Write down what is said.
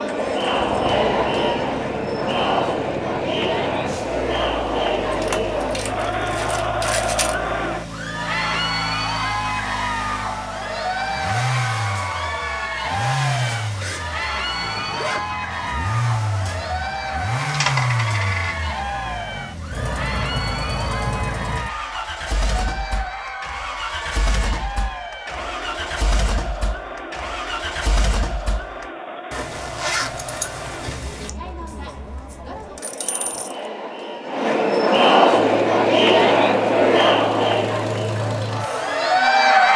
(no speech)